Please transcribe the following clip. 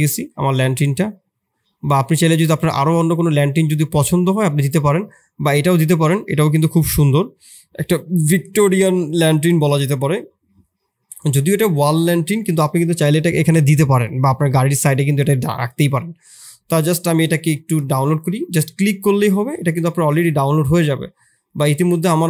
গেছি আমার ল্যান্টিনটা, বা আপনি চাইলে যদি আপনার আরও অন্য কোনো ল্যান্টিন যদি পছন্দ হয় আপনি দিতে পারেন, বা এটাও দিতে পারেন। এটাও কিন্তু খুব সুন্দর একটা ভিক্টোরিয়ান ল্যান্টিন বলা যেতে পারে, যদিও এটা ওয়াল ল্যান্টিন, কিন্তু আপনি কিন্তু চাইলে এটা এখানে দিতে পারেন বা আপনার গাড়ির সাইডে কিন্তু এটা রাখতেই পারেন। তা জাস্ট আমি এটাকে একটু ডাউনলোড করি, জাস্ট ক্লিক করলেই হবে, এটা কিন্তু আপনার অলরেডি ডাউনলোড হয়ে যাবে। বা ইতিমধ্যে আমার